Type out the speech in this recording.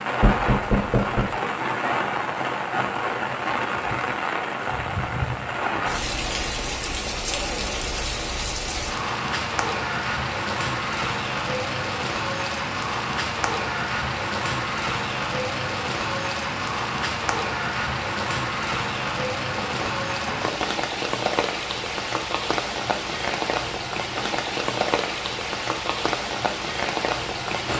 (no speech)